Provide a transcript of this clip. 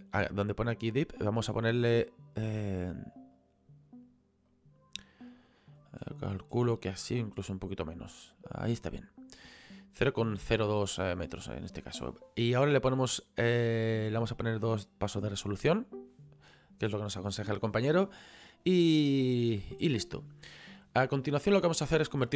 donde pone aquí div, vamos a ponerle... calculo que así, incluso un poquito menos. Ahí está bien. 0,02 metros en este caso. Y ahora le ponemos, le vamos a poner 2 pasos de resolución, que es lo que nos aconseja el compañero. Y listo. A continuación lo que vamos a hacer es convertir